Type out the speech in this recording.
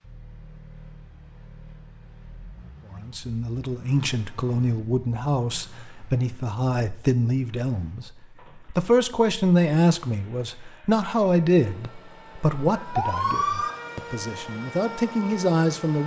Florence, in a little ancient colonial wooden house beneath the high, thin-leaved elms, the first question they asked me was not how I did, but what did I do? The physician, without taking his eyes from the